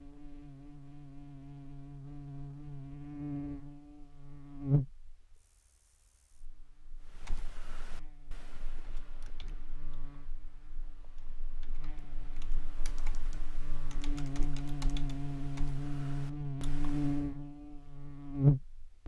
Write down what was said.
(no speech)